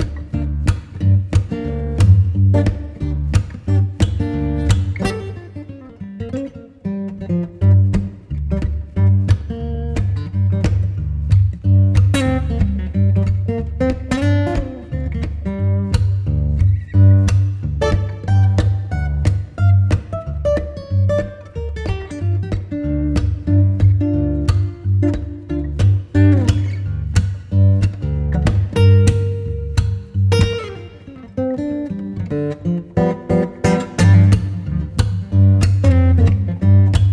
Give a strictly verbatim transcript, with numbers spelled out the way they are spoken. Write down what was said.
(no speech)